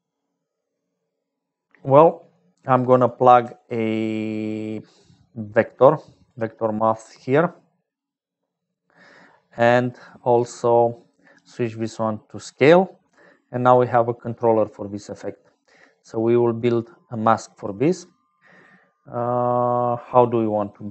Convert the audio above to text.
Well, I'm gonna plug a vector math here, and also switch this one to scale, and now we have a controller for this effect. So we will build a mask for this. How do we want to